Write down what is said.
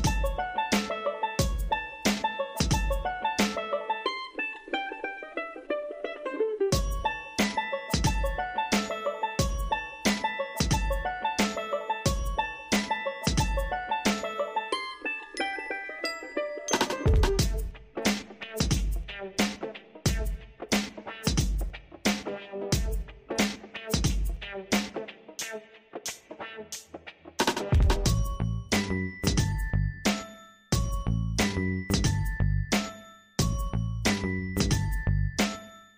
(no speech)